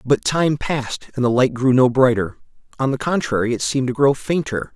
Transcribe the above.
But time passed, and the light grew no brighter. On the contrary, it seemed to grow fainter.